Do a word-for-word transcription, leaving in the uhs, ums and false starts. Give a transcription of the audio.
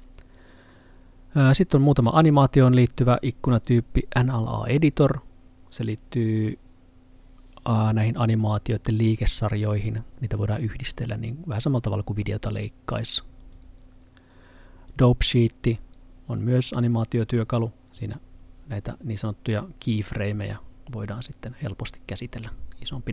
Sitten on muutama animaatioon liittyvä ikkunatyyppi, N L A Editor. Se liittyy näihin animaatioiden liikesarjoihin. Niitä voidaan yhdistellä niin vähän samalla tavalla kuin videota leikkaisi. Dope Sheet on myös animaatiotyökalu. Siinä näitä niin sanottuja keyframeja voidaan sitten helposti käsitellä isompina